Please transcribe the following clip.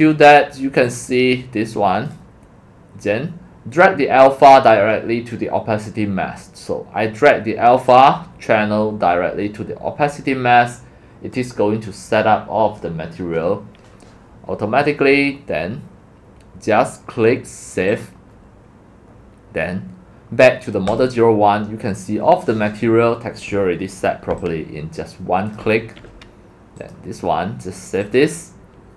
Till that, you can see this one. Then drag the alpha directly to the opacity mask. So I drag the alpha channel directly to the opacity mask. It is going to set up all of the material automatically. Then just click save. Then back to the model 01, you can see all of the material texture already set properly in just one click. Then this one, just save this.